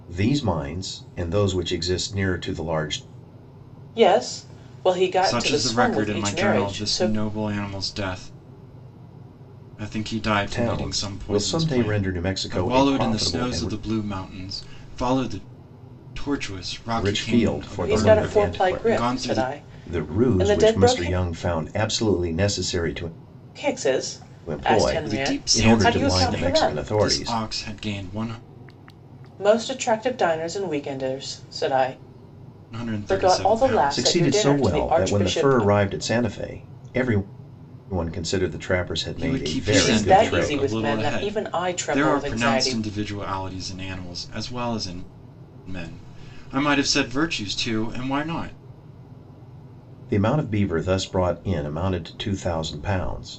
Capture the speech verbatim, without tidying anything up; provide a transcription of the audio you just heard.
These mines and those which exist nearer to the large... Yes. Well, he got Such to the is the record in my journal of this so... noble animal's death. I think he died from eating some poisonous will someday plant. render New Mexico wallowed in the snows of the Blue Mountains, followed the tortuous rocky rich field for He's got a four-ply grip, said I. The ruse the which Mister Young found absolutely necessary to Kixes, employ in order to blind the Mexican authorities. This ox had gained one. Most attractive diners and weekenders, said I. Forgot all the laughs Succeeded so well that when the fur arrived at Santa Fe, everyone considered the trappers had made a very good that trade. Easy with men that even I tremble with anxiety. There are pronounced individualities in animals as well as in men. I might have said virtues too, and why not? The amount of beaver thus brought in amounted to two thousand pounds.